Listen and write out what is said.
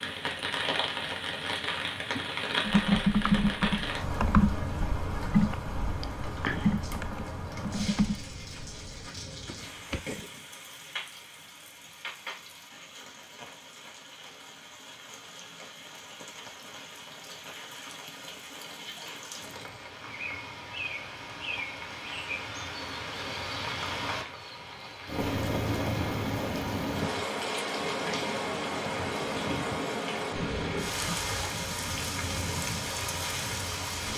(no speech)